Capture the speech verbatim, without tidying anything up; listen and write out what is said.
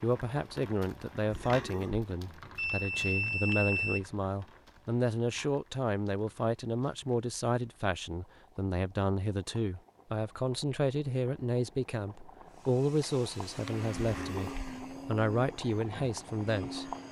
You are perhaps ignorant that they are fighting in England, added she, with a melancholy smile, and that in a short time they will fight in a much more decided fashion than they have done hitherto. I have concentrated here at Naseby Camp all the resources Heaven has left to me, and I write to you in haste from thence,